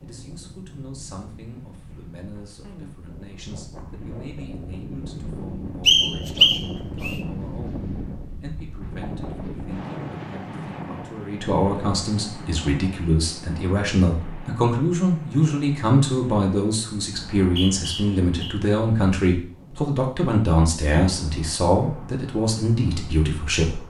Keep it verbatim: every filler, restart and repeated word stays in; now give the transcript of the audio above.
it is useful to know something of the manners of different nations, that we may be enabled to form a more correct judgment regarding our own, and be prevented from thinking that everything contrary to our customs is ridiculous and irrational. A conclusion usually come to by those whose experience has been limited to their own country. For the doctor went downstairs, and he saw that it was indeed a beautiful ship.